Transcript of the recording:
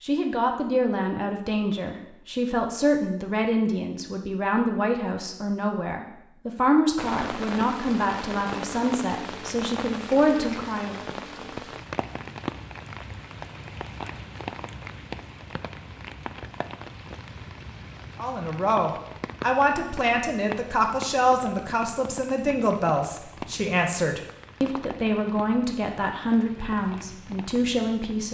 She had got the deer lamb out of danger. She felt certain the Red Indians would be round the white house or nowhere. The farmer's car would not come back till after sunset, so she could afford to cry aloud. All in a row. I want to plant and knit the cockle shells and the cowslips and the dingle bells, she answered. That they were going to get that £100 in 2 shilling pieces.